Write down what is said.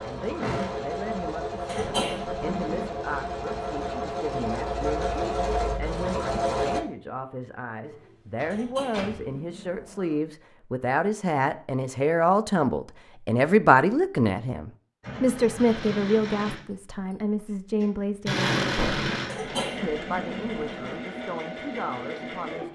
They led him up to sit in the Miss Oxford, who she was sitting at, and when he took the bandage off his eyes, there he was in his shirt sleeves, without his hat, and his hair all tumbled, and everybody looking at him. Mr. Smith gave a real gasp this time, and Mrs. Jane Blaisdell Smith, by the Englishman, bestowing $2 upon his